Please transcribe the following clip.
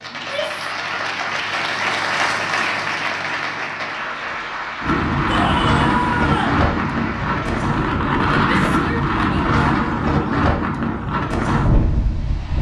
(no speech)